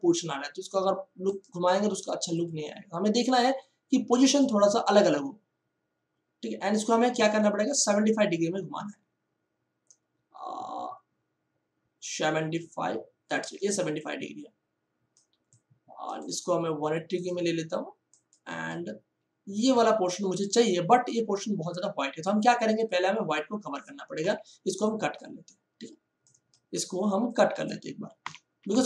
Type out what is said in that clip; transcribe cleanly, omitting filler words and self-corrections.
Portion आ रहा है, तो इसको अगर लुक घुमाएंगे तो उसका अच्छा लुक नहीं आएगा। हमें देखना है कि पोजीशन थोड़ा सा अलग अलग हो, ठीक है। एंड इसको हमें क्या करना पड़ेगा, 75 डिग्री में घुमाना है, 75, दैट्स इट, ये 75 डिग्री है। और इसको हमें 180 डिग्री में ले लेता हूँ एंड ये वाला पोर्शन मुझे चाहिए, बट ये पोर्शन बहुत ज़्यादा व्हाइट है, तो हम क्या करेंगे, पहले हमें व्हाइट को कवर करना पड़ेगा। इसको हम कट कर लेते हैं, ठीक है, इसको हम कट कर लेते हैं एक बार, बिकॉज